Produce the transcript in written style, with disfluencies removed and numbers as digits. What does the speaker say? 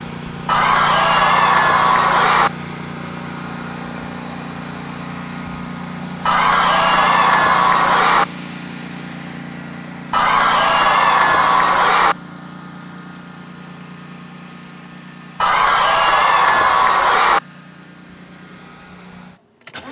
(no speech)